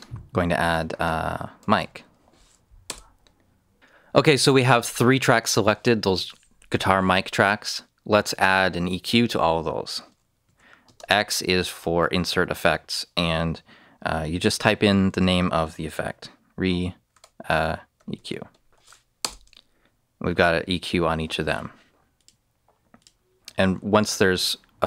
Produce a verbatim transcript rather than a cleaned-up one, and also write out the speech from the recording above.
going to add uh, mic. Okay, so we have three tracks selected, those guitar mic tracks. Let's add an E Q to all of those. X is for insert effects, and uh, you just type in the name of the effect, re uh, E Q. We've got an E Q on each of them. And once there's a